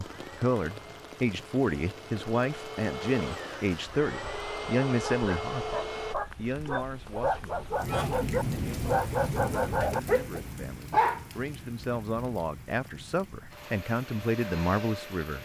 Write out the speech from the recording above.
Collard, aged 40, his wife, Aunt Jenny, aged 30, young Miss Emily Hopper, young Mars Washington, and the Everett family ranged themselves on a log after supper and contemplated the marvelous river.